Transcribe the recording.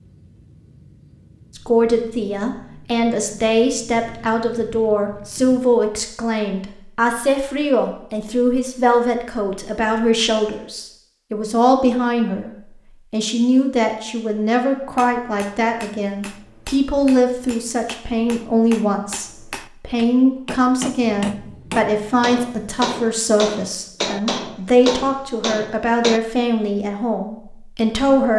scolded Thea, and as they stepped out of the door, Silvo exclaimed, "Hace frío," and threw his velvet coat about her shoulders. It was all behind her, and she knew that she would never cry like that again. People live through such pain only once. Pain comes again, but it finds a tougher surface. And they talked to her about their family at home, and told her